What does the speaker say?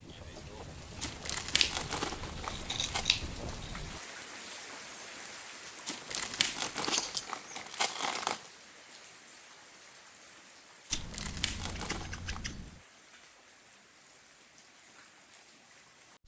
(no speech)